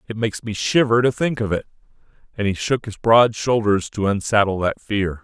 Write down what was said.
It makes me shiver to think of it." And he shook his broad shoulders to unsaddle that fear.